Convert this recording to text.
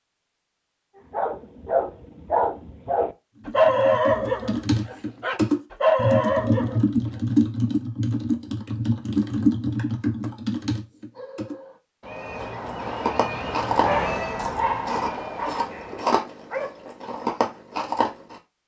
(no speech)